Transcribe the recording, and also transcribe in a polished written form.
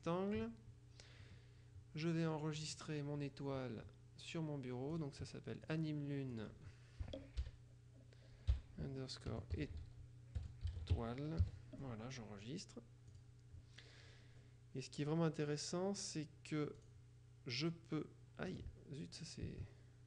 rectangle. Je vais enregistrer mon étoile sur mon bureau, donc ça s'appelle animlune underscore étoile. Voilà, j'enregistre. Et ce qui est vraiment intéressant, c'est que je peux... Aïe, zut, ça c'est...